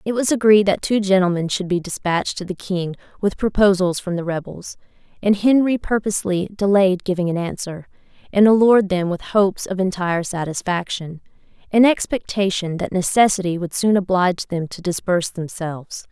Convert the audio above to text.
It was agreed that 2 gentlemen should be dispatched to the king with proposals from the rebels, and Henry purposely delayed giving an answer, and allured them with hopes of entire satisfaction, an expectation that necessity would soon oblige them to disperse themselves.